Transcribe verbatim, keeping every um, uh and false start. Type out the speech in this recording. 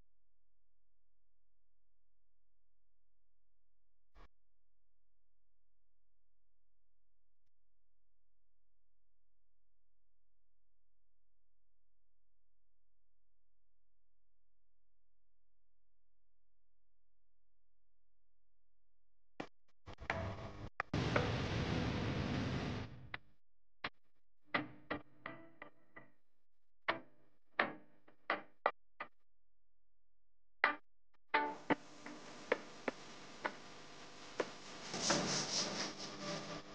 (no speech)